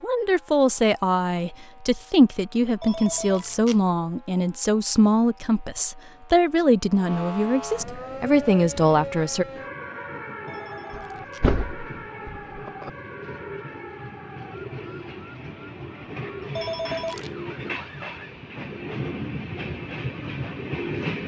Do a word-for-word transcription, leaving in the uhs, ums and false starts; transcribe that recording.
"Wonderful!" say I, "to think that you have been concealed so long, and in so small a compass, that I really did not know of your existence." Everything is dull after a certain...